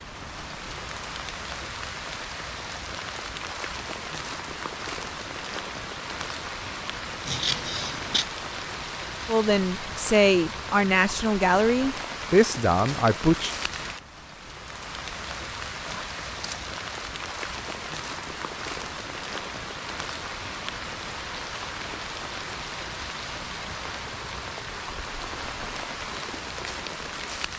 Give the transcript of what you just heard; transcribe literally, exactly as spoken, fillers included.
Well then, say, our National Gallery? This done, I put...